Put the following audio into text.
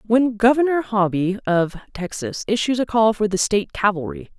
When Governor Hobby of Texas issues a call for the state cavalry,